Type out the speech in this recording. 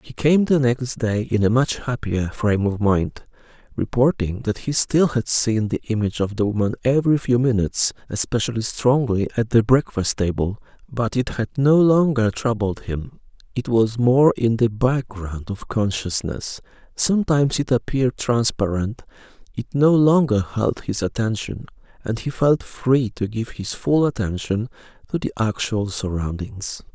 He came the next day in a much happier frame of mind, reporting that he still had seen the image of the woman every few minutes, especially strongly at the breakfast table, but it had no longer troubled him. It was more in the background of consciousness. Sometimes it appeared transparent. It no longer held his attention, and he felt free to give his full attention to the actual surroundings.